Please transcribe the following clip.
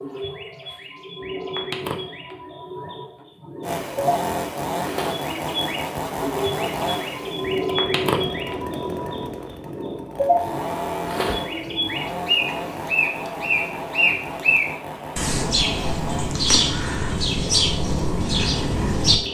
(no speech)